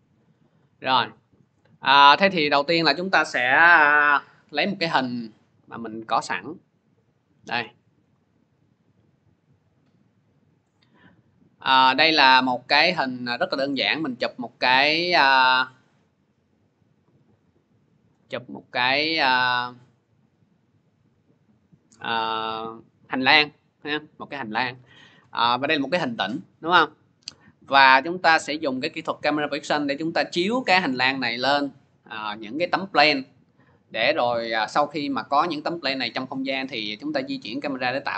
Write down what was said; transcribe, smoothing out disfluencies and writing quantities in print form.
Rồi, thế thì đầu tiên là chúng ta sẽ lấy một cái hình mà mình có sẵn. Đây. Đây là một cái hình rất là đơn giản. Mình chụp một cái hành lang, một cái hành lang. Và đây là một cái hình tĩnh, đúng không? Và chúng ta sẽ dùng cái kỹ thuật camera projection để chúng ta chiếu cái hành lang này lên những cái tấm plane, để rồi sau khi mà có những tấm plane này trong không gian thì chúng ta di chuyển camera để tạo